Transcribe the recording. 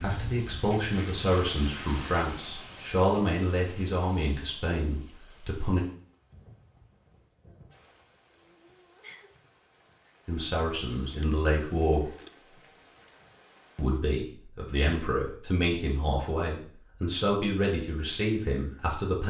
After the expulsion of the Saracens from France, Charlemagne led his army into Spain to punish the Saracens in the late war would be of the emperor to meet him halfway and so be ready to receive him after the